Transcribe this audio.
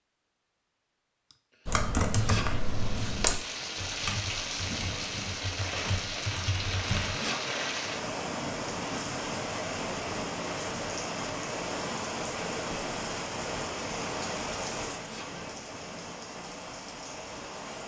(no speech)